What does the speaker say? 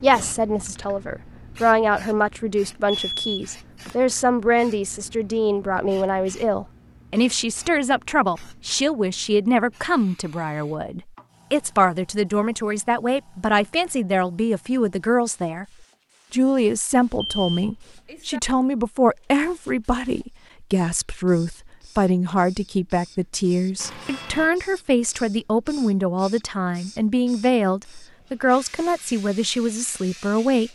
"Yes," said Mrs. Tulliver, drawing out her much-reduced bunch of keys. "There's some brandy Sister Dean brought me when I was ill." "And if she stirs up trouble, she'll wish she had never come to Briarwood. It's farther to the dormitories that way, but I fancy there'll be a few of the girls there." "Julia Semple told me. She told me before everybody," gasped Ruth, fighting hard to keep back the tears. She turned her face toward the open window all the time, and being veiled, the girls could not see whether she was asleep or awake.